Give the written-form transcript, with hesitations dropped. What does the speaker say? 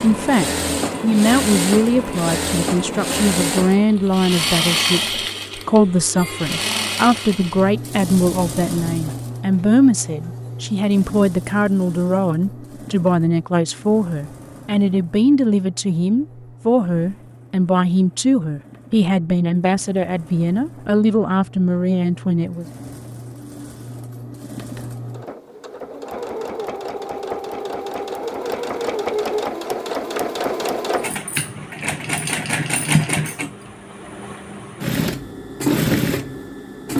In fact, the amount was really applied to the construction of a grand line of battleship called the Suffren, after the great admiral of that name. And Burma said she had employed the Cardinal de Rohan to buy the necklace for her, and it had been delivered to him, for her, and by him to her. He had been ambassador at Vienna a little after Marie Antoinette was...